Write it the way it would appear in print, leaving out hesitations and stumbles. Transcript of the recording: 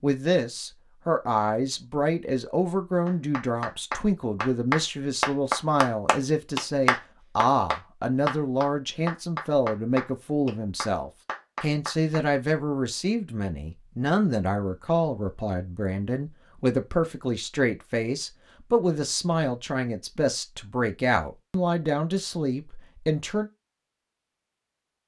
With this, her eyes, bright as overgrown dewdrops, twinkled with a mischievous little smile, as if to say, "Ah, another large, handsome fellow to make a fool of himself." "Can't say that I've ever received many. None that I recall," replied Brandon, with a perfectly straight face, but with a smile trying its best to break out. "Lie down to sleep and turn